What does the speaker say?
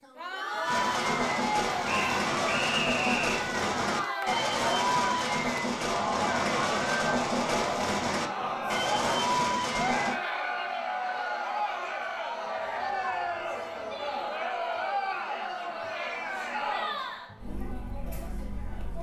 (no speech)